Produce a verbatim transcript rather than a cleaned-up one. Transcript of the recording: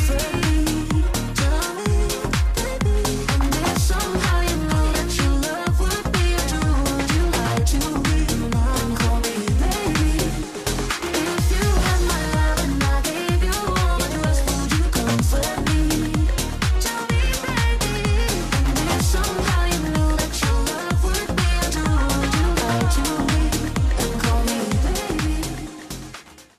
(no speech)